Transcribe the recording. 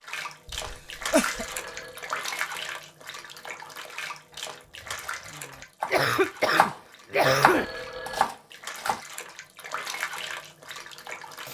(no speech)